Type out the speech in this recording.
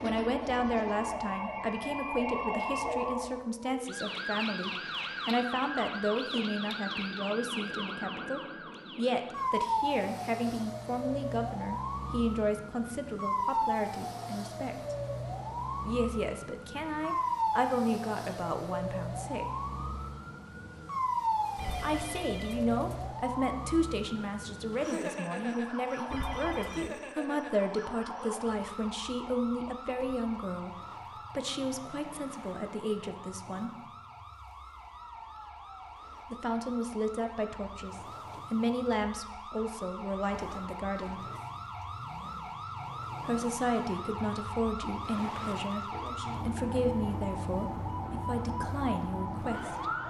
When I went down there last time, I became acquainted with the history and circumstances of the family, and I found that though he may not have been well received in the capital, yet that here, having been formerly governor, he enjoys considerable popularity and respect. Yes, but can I? I've only got about £1.6. I say, do you know? I've met 2 station masters already this morning who've never even heard of you. Her mother departed this life when she only a very young girl, but she was quite sensible at the age of this one. The fountain was lit up by torches, and many lamps also were lighted in the garden. Her society could not afford you any pleasure, and forgive me, therefore, if I decline your request.